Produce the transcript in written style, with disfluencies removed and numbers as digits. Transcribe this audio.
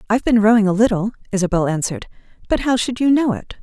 "I've been rowing a little," Isabel answered. "But how should you know it?"